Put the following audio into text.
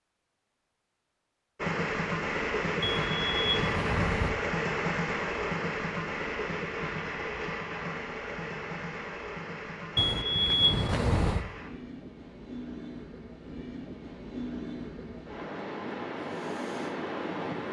(no speech)